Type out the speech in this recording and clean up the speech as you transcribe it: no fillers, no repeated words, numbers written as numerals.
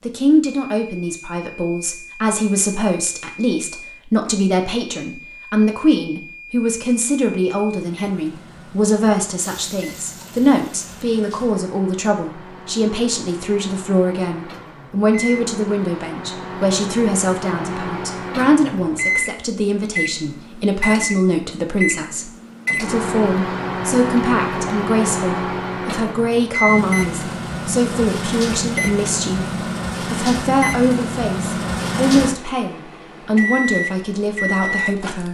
The king did not open these private balls, as he was supposed, at least, not to be their patron, and the queen, who was considerably older than Henry, was averse to such things. The note being the cause of all the trouble, she impatiently threw to the floor again, and went over to the window bench, where she threw herself down to pout. Brandon at once accepted the invitation in a personal note to the princess. The little form, so compact and graceful, of her grey, calm eyes, so full of purity and mischief, of her fair oval face, almost pale, and wonder if I could live without the hope of her.